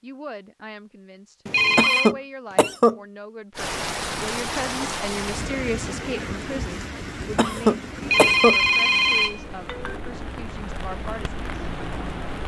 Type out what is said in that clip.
You would, I am convinced, throw away your life for no good purpose, while your cousins and your mysterious escape from prison would be made for a fresh series of persecutions of our partisans.